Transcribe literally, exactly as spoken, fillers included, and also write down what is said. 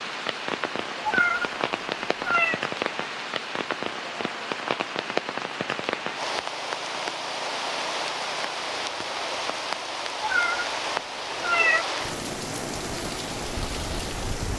(no speech)